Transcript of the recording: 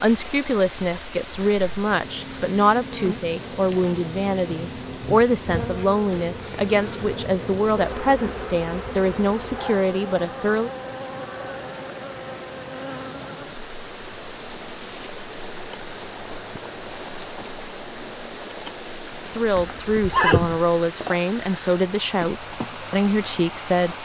Unscrupulousness gets rid of much, but not of toothache or wounded vanity, or the sense of loneliness, against which, as the world at present stands, there is no security but a thoroughly thrilled through Savonarola's frame, and so did the shout. Patting her cheek, said,